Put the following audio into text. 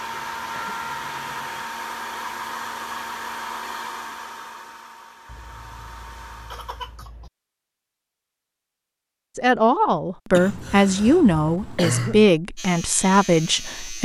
At all. As you know, is big and savage